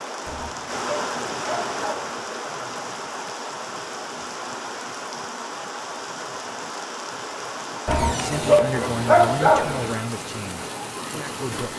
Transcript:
Simply undergoing one eternal round of change. The aqueduct